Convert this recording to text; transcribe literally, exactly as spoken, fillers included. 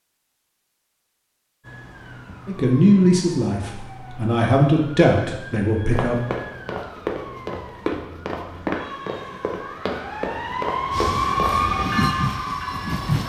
Take a new lease of life, and I haven't a doubt they will pick up.